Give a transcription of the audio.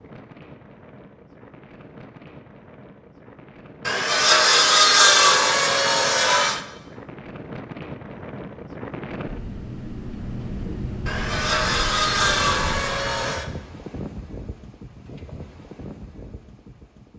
(no speech)